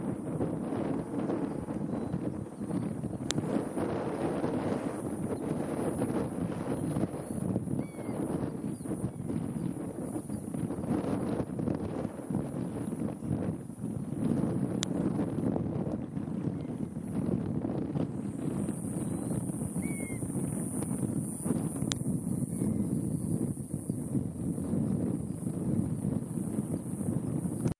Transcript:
(no speech)